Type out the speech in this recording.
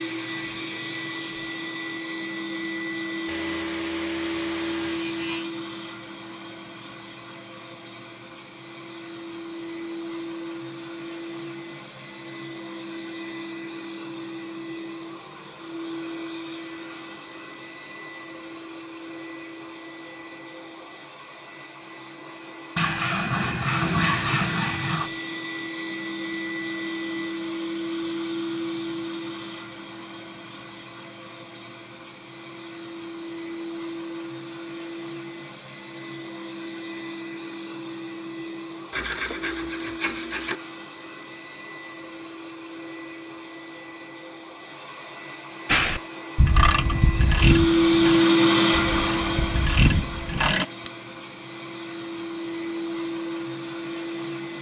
(no speech)